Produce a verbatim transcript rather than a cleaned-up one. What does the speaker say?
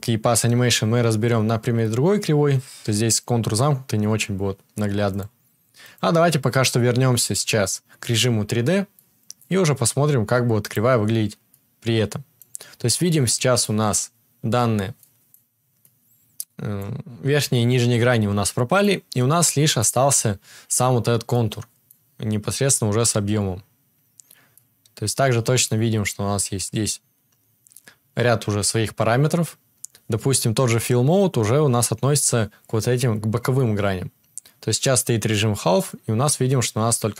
KeyPass Animation мы разберем на примере другой кривой. То здесь контур замкнутый, не очень будет наглядно. А давайте пока что вернемся сейчас к режиму три дэ и уже посмотрим, как будет кривая выглядеть при этом. То есть видим сейчас у нас данные э, верхние и нижние грани у нас пропали, и у нас лишь остался сам вот этот контур, непосредственно уже с объемом. То есть также точно видим, что у нас есть здесь ряд уже своих параметров. Допустим, тот же Fill Mode уже у нас относится к вот этим, к боковым граням. То есть сейчас стоит режим Half, и у нас видим, что у нас только